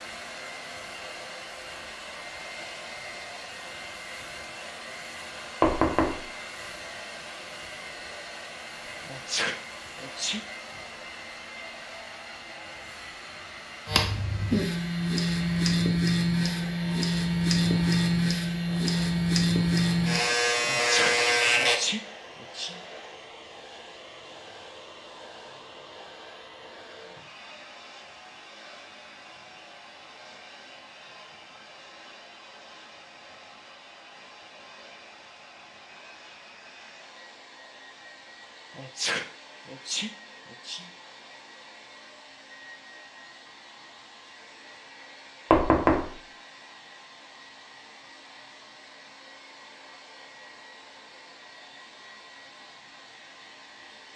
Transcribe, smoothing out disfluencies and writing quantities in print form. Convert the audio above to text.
(no speech)